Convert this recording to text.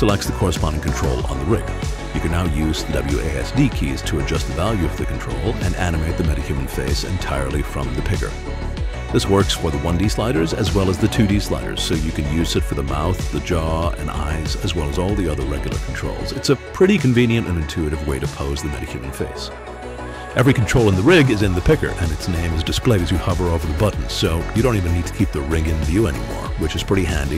selects the corresponding control on the rig. You can now use the WASD keys to adjust the value of the control and animate the MetaHuman face entirely from the picker. This works for the 1D sliders as well as the 2D sliders, so you can use it for the mouth, the jaw, and eyes, as well as all the other regular controls. It's a pretty convenient and intuitive way to pose the MetaHuman face. Every control in the rig is in the picker, and its name is displayed as you hover over the button, so you don't even need to keep the rig in view anymore, which is pretty handy